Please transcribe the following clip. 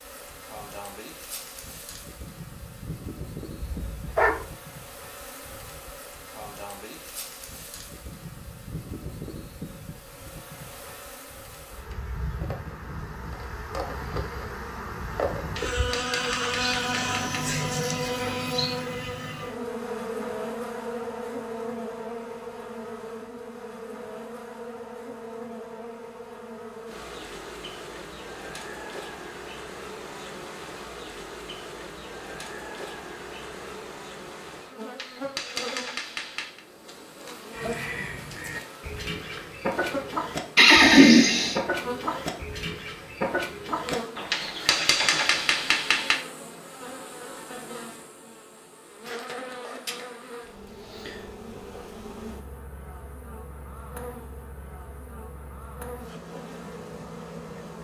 Calm down, baby. Calm down, baby.